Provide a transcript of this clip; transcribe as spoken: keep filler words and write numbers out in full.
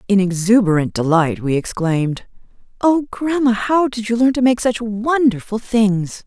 In exuberant delight, we exclaimed, "Oh, Grandma, how did you learn to make such wonderful things?"